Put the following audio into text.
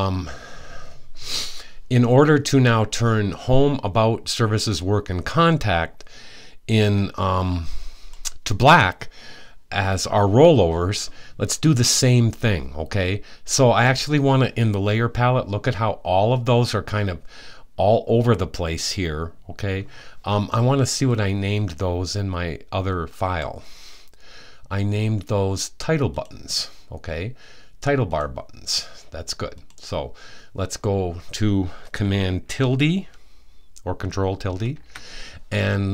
in order to now turn home, about, services, work, and contact to black as our rollovers, let's do the same thing, okay? So I actually want to, in the layer palette, look at how all of those are kind of all over the place here, okay? I want to see what I named those in my other file. I named those title buttons, okay? Title bar buttons. That's good. So let's go to Command tilde or Control tilde, and